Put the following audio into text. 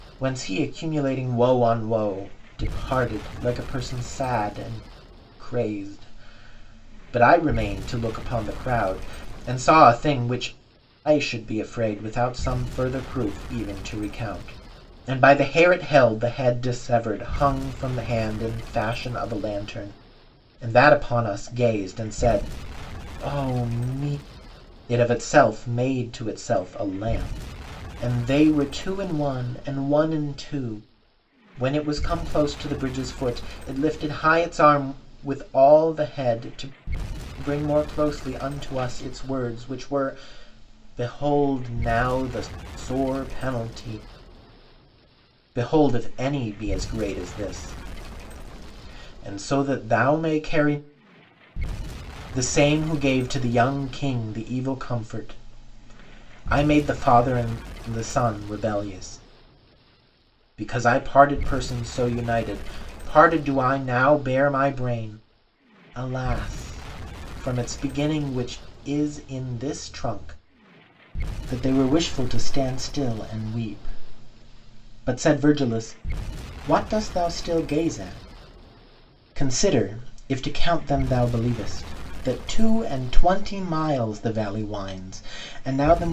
whence he, accumulating woe on woe, departed like a person sad and crazed. But I remained to look upon the crowd, and saw a thing which I should be afraid without some further proof even to recount. And by the hair it held, the head dissevered, hung from the hand in fashion of a lantern, and that upon us gazed and said, "Oh me!" It of itself made to itself a lamp, and they were 2 in 1, and 1 in 2. When it was come close to the bridge's foot, it lifted high its arm with all the head to bring more closely unto us its words, which were, "Behold now the sore penalty. Behold if any be as great as this. And so that thou may carry the same who gave to the young king the evil comfort, I made the father and the son rebellious. Because I parted persons so united, parted do I now bear my brain, alas, from its beginning which is in this trunk, that they were wishful to stand still and weep. But said Virgilius, What dost thou still gaze at? Consider, if to count them thou believest, that 22 miles the valley winds, and now the